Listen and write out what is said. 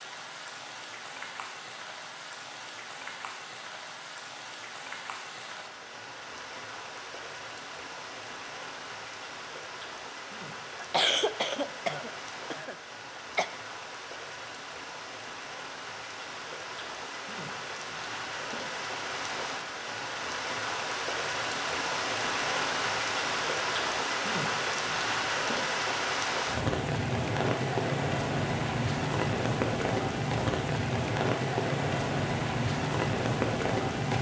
(no speech)